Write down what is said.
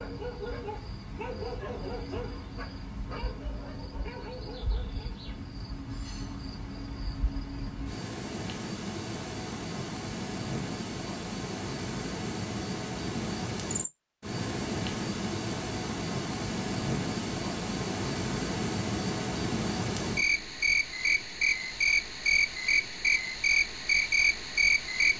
(no speech)